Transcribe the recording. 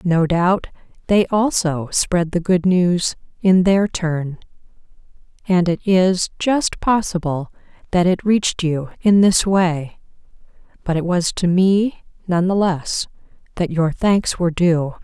No doubt, they also spread the good news in their turn. And it is just possible that it reached you in this way. But it was to me, nonetheless, that your thanks were due.